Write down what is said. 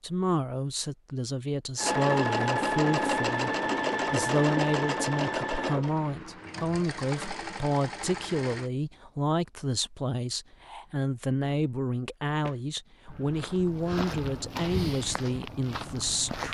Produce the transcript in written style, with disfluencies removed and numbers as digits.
Tomorrow settlers of yet slowly and fruitfully, as though unable to make up her mind. Thorncliffe particularly liked this place and the neighbouring alleys when he wandered aimlessly in the street.